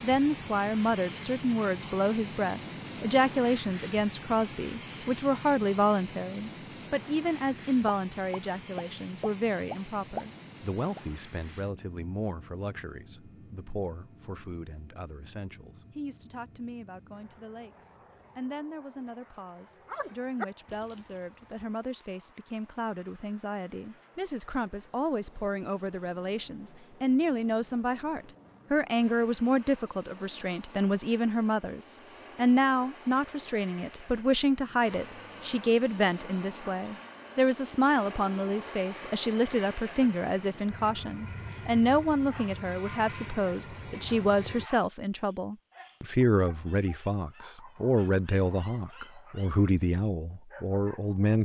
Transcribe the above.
Then the squire muttered certain words below his breath, ejaculations against Crosbie, which were hardly voluntary, but even as involuntary ejaculations were very improper. The wealthy spent relatively more for luxuries, the poor for food and other essentials. He used to talk to me about going to the lakes, and then there was another pause, during which Belle observed that her mother's face became clouded with anxiety. Mrs. Crump is always poring over the Revelations, and nearly knows them by heart. Her anger was more difficult of restraint than was even her mother's, and now, not restraining it, but wishing to hide it, she gave it vent in this way. There was a smile upon Lily's face as she lifted up her finger as if in caution, and no one looking at her would have supposed that she was herself in trouble. Fear of Reddy Fox, or Redtail the Hawk, or Hooty the Owl, or Old Man